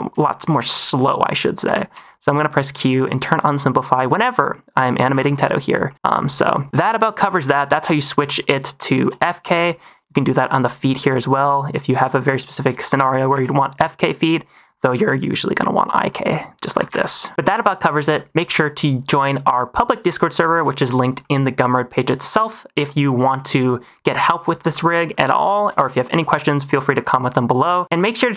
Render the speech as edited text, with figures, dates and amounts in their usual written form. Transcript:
lots more slow, I should say. So I'm going to press Q and turn on Simplify whenever I'm animating Teto here. So that about covers that. That's how you switch it to FK. You can do that on the feed here as well. If you have a very specific scenario where you'd want FK feed, though you're usually going to want IK, just like this. But that about covers it. Make sure to join our public Discord server, which is linked in the Gumroad page itself. If you want to get help with this rig at all, or if you have any questions, feel free to comment them below. And make sure to